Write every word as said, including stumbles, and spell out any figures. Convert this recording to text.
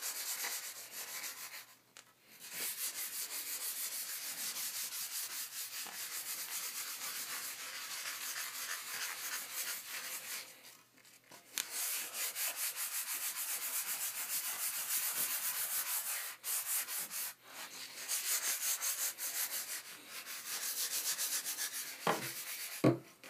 (no speech)